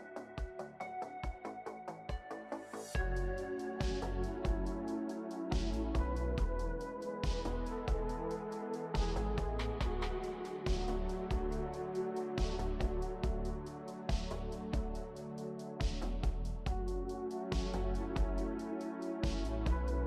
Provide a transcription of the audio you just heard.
(no speech)